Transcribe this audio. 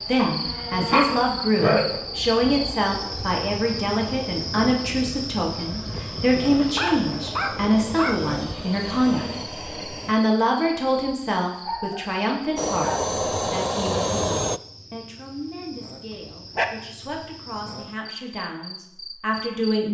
Then, as his love grew, showing itself by every delicate and unobtrusive token, there came a change, and a subtle one, in her conduct. And the lover told himself with triumphant heart that he was a tremendous gale which swept across the Hampshire Downs, after doing